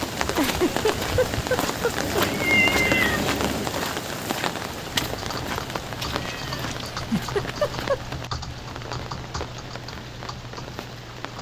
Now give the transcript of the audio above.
(no speech)